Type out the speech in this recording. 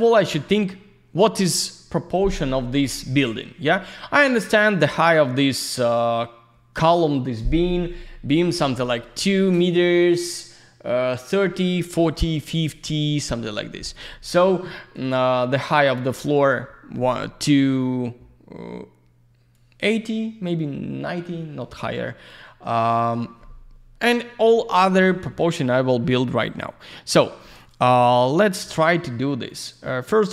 all, I should think, what is proportion of this building? Yeah, I understand the height of this column, this beam, something like 2 meters, 30, 40, 50, something like this. So the height of the floor 280, maybe 90, not higher. And all other proportion I will build right now. So let's try to do this. First